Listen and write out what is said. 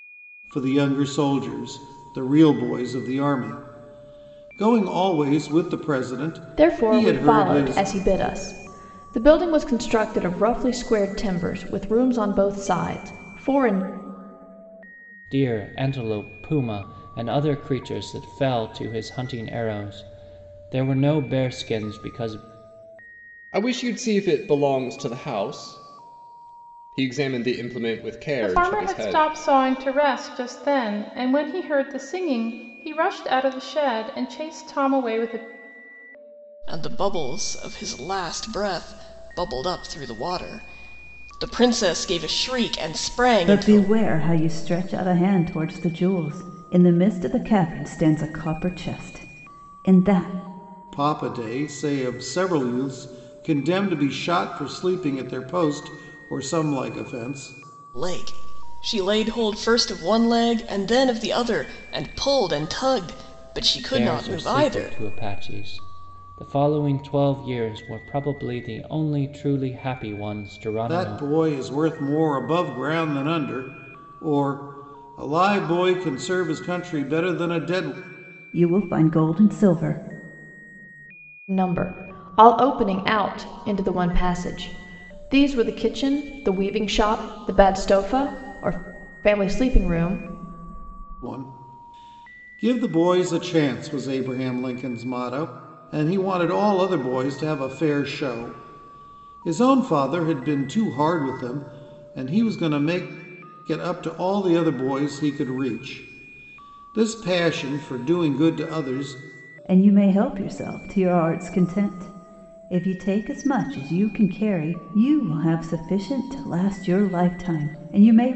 for the younger soldiers, the real boys of the army. Going always with the president, therefore we followed as he bid us. The building was constructed of roughly squared timbers with rooms on both sides, deer, antelope, puma, and other creatures that fell to his hunting arrows. There were no bear skins because I wish you'd see if it belongs to the house. He examined the implement with care. The farmer had stopped sawing to rest just then, and when he heard the singing, he rushed out of the shed and chased Tom away with it. And the bubbles of his last breath bubbled up through the water. The princess gave a shriek and sprang But beware how you stretch out a hand towards the jewels. In the midst of the cavern stands a copper chest. In that Papa Day say of several youths condemned to be shot for sleeping at their post or some like offense. Leg. She laid hold first of one leg and then of the other, and pulled and tugged, but she could not move either. To Apaches. The following 12 years were probably the only truly happy ones Geronimo. That boy is worth more above ground than under, or a live boy can serve his country better than a dead one. You will find gold and silver. Number, all opening out into the one passage. These were the kitchen, the weaving shop, the badstofa, or family sleeping room. 1. Give the boys a chance was Abraham Lincoln's motto, and he wanted all other boys to have a fair show. His own father had been too hard with them, and he was going to make it up to all the other boys he could reach. This passion for doing good to others, and you may help yourself to your heart's content. If you take as much as you can carry, you will have sufficient to last your lifetime, and you may